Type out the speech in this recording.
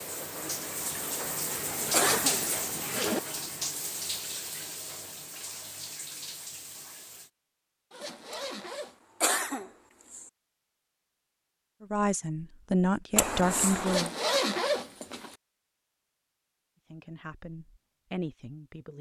Horizon, the not yet darkened world. Anything can happen. Anything be believed.